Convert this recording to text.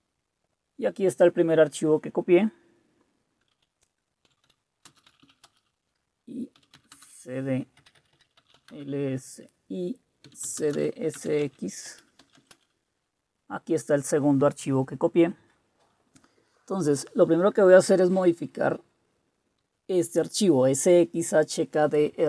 Y aquí está el primer archivo que copié. Y cdls y cdsx. Aquí está el segundo archivo que copié. Entonces, lo primero que voy a hacer es modificar este archivo, sxhkdr.